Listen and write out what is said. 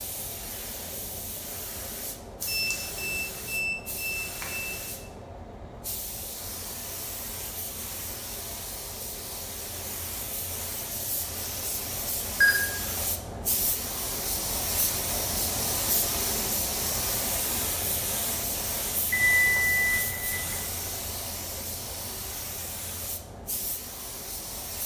(no speech)